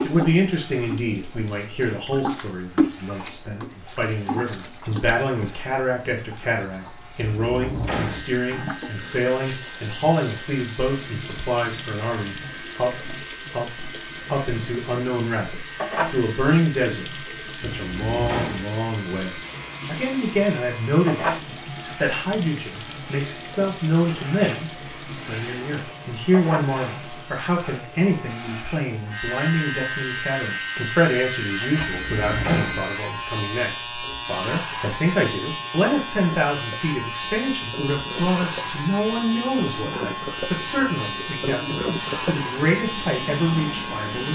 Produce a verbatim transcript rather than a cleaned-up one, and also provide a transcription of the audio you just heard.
It would be interesting indeed if we might hear the whole story of these months spent in fighting the river, in battling with cataract after cataract, in rowing and steering and sailing and hauling a fleet of boats and supplies for an army up, up, up into unknown rapids, through a burning desert, such a long, long way. Again and again I have noticed that hydrogen makes itself known to men when you're near it. And here one marvels. Or how can anything be plain when blinding deafening cataracts? And Fred answered as usual, without any thought of what was coming next. Father, I think I do. The last ten thousand feet of expansion would have brought us to no one knows what height, but certainly, we calculate, to the greatest height ever reached by a balloon.